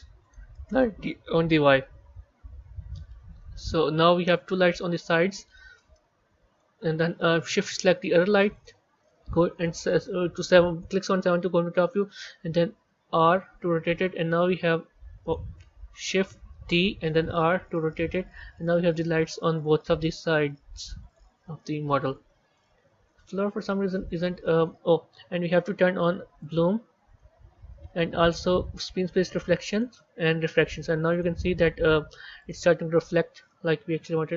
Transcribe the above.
on the Y. So now we have two lights on the sides, and then shift select the other light, go and to 7, clicks on 7 to go to top view, and then R to rotate it, and now we have shift D and then R to rotate it, and now we have the lights on both of the sides of the model. Floor for some reason isn't and we have to turn on bloom and also spin space reflections and refractions, and now you can see that it's starting to reflect like we actually wanted.